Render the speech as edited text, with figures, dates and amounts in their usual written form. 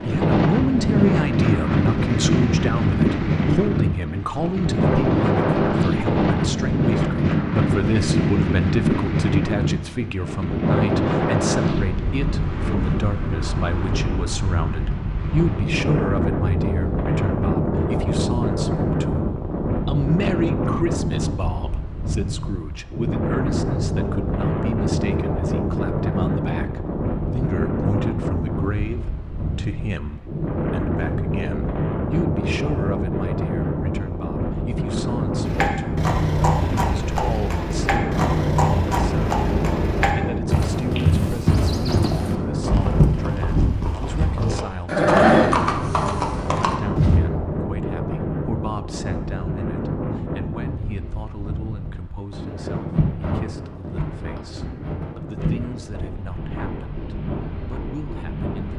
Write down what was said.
He had a momentary idea of knocking Scrooge down with it, holding him and calling to the people in the court for help and strength. But for this, it would have been difficult to detach its figure from the night and separate it from the darkness by which it was surrounded. "You'd be surer of it, my dear," returned Bob, "if you saw and spoke to him." "A Merry Christmas, Bob," said Scrooge, with an earnestness that could not be mistaken as he clapped him on the back. Finger pointed from the grave to him and back again. "You'd be surer of it, my dear," returned Bob, "if you saw and spoke to him." It was tall and slender and that its mysterious presence filled with a solemn dread was reconciled to it. Down again, quite happy, poor Bob sat down in it, and when he had thought a little and composed himself, he kissed the little face. Of the things that have not happened, but will happen in the